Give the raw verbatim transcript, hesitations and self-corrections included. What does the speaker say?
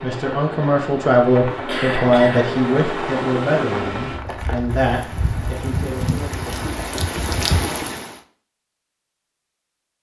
Mister Uncommercial Traveler replied that he wished it were better than him, and that, if he could...